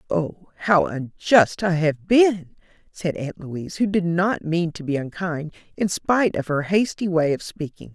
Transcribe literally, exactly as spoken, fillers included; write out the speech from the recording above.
"Oh, how unjust I have been!" said Aunt Louise, who did not mean to be unkind in spite of her hasty way of speaking.